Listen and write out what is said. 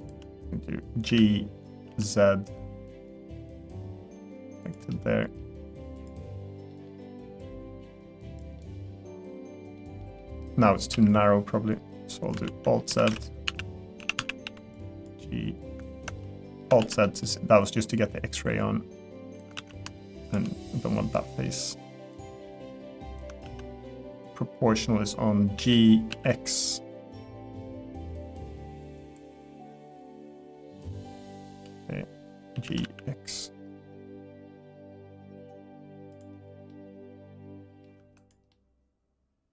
do G, Z connected there. Now it's too narrow probably, so I'll do Alt Z, G, Alt Z. That was just to get the X-ray on, and I don't want that face. Proportional is on G, X. Okay, G, X.